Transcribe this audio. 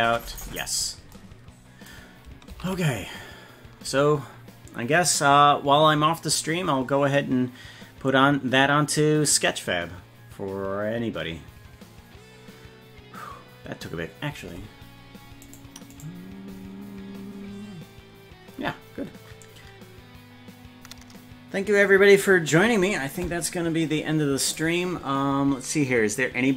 out. Yes. Okay. So, I guess while I'm off the stream, I'll go ahead and put that onto Sketchfab for anybody. That took a bit, actually. Yeah, good. Thank you everybody for joining me. I think that's going to be the end of the stream. Let's see here. Is there anybody